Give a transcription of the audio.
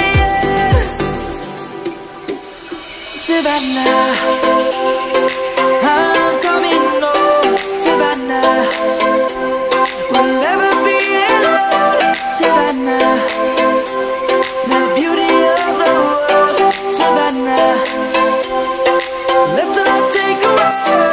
Savannah, I'm coming home. Savannah, we'll never be alone. Savannah, the beauty of the world. Savannah, let's all take a ride.